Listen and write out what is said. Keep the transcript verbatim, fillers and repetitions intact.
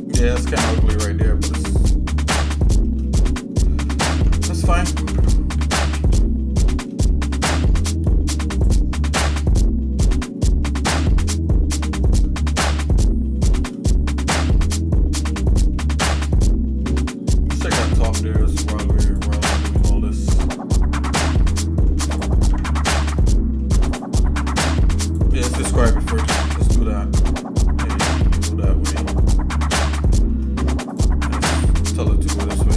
Yeah, it's kind of ugly right there, but it's, that's fine. Let's check that top there while we're, while we're doing all this. Yeah, let's describe it first. Let's do that. Yeah, do that way. Tell it to go this way.